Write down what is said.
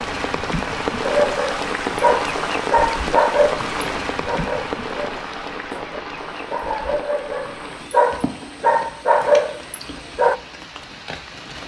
(no speech)